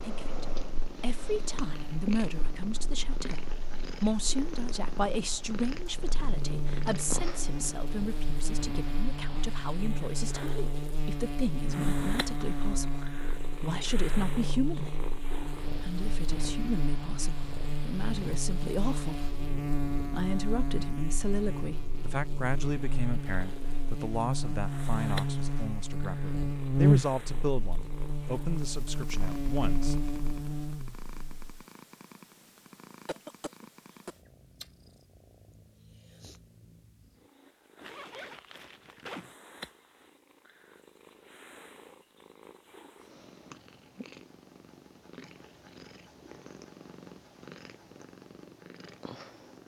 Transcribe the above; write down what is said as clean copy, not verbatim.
Think of it. Every time the murderer comes to the chateau, Monsieur Darzac, by a strange fatality, absents himself and refuses to give any account of how he employs his time. If the thing is mathematically possible, why should it not be humanly? And if it is humanly possible, the matter is simply awful. I interrupted him in his soliloquy. The fact gradually became apparent that the loss of that fine ox was almost irreparable. They resolved to build one, opened the subscription at once.